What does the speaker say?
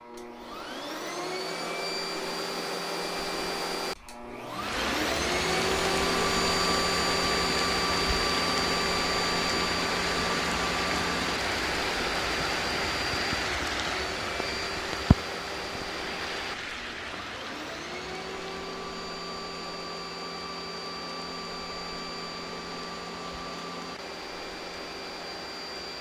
(no speech)